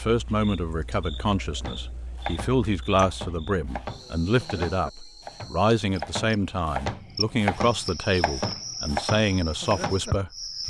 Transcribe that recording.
First moment of recovered consciousness, he filled his glass to the brim and lifted it up, rising at the same time, looking across the table and saying in a soft whisper,